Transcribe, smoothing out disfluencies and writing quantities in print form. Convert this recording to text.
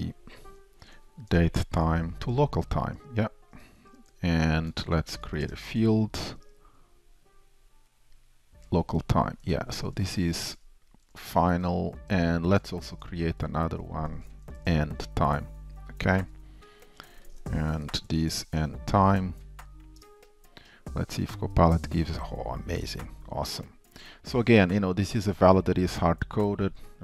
date time to local time. Yeah. And let's create a field, local time. Yeah, so this is final, and let's also create another one, end time. Okay, and this end time, let's see if Copilot gives, oh, amazing, awesome. So again, you know, this is a value that is hard coded.